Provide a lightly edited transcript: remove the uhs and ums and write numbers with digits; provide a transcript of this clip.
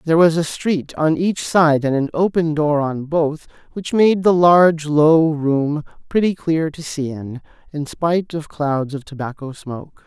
There was a street on each side and an open door on both, which made the large, low room pretty clear to see in spite of clouds of tobacco smoke.